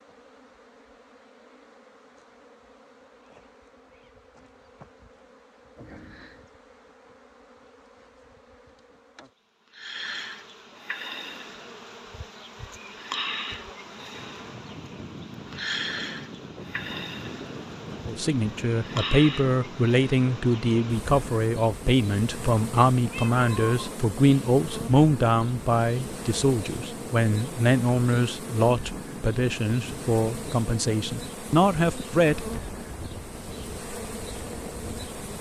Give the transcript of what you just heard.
Signature, a paper relating to the recovery of payment from army commanders for green oats mown down by the soldiers when landowners lodged petitions for compensation. Not have read